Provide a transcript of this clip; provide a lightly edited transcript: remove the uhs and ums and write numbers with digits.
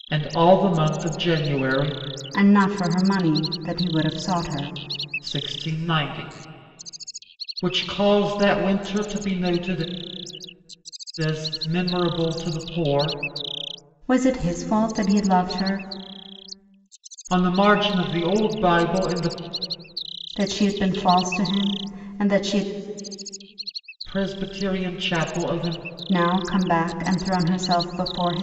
and all the month of January, and not for her money that he would have sought her. 1690, which caused that winter to be noted as memorable to the poor. Was it his fault that he loved her? On the margin of the old Bible in that she had been false to him, and that she had Presbyterian Chapel of him now come back and thrown herself before him.